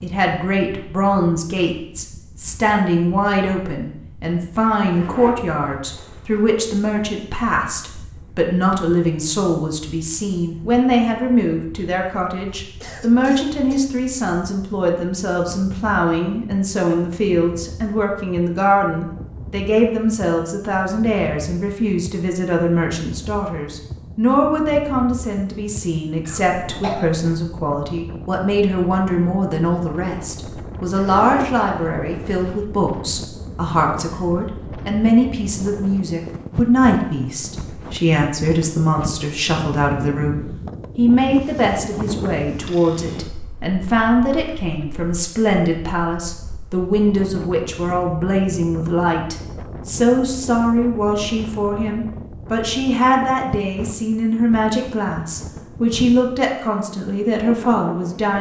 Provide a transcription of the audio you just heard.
It had great bronze gates, standing wide open, and fine courtyards, through which the merchant passed, but not a living soul was to be seen. When they had removed to their cottage, the merchant and his 3 sons employed themselves in ploughing and sowing the fields, and working in the garden. They gave themselves 1,000 airs, and refused to visit other merchants' daughters, nor would they condescend to be seen except with persons of quality. What made her wonder more than all the rest was a large library filled with books, a harpsichord, and many pieces of music. "Good night, beast," she answered as the monster shuffled out of the room. He made the best of his way towards it, and found that it came from a splendid palace, the windows of which were all blazing with light. So sorry was she for him, but she had that day seen in her magic glass, which she looked at constantly, that her father was dying